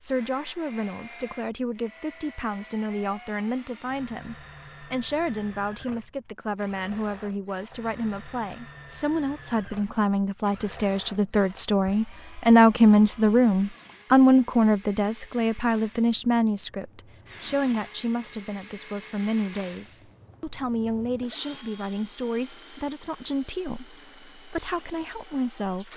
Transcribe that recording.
Sir Joshua Reynolds declared he would give £50 to know the author and meant to find him, and Sheridan vowed he must get the clever man, whoever he was, to write him a play. Someone else had been climbing the flight of stairs to the 3rd story, and now came into the room. On one corner of the desk lay a pile of finished manuscript, showing that she must have been at this work for many days. "You tell me young ladies shouldn't be writing stories, that it's not genteel. But how can I help myself?"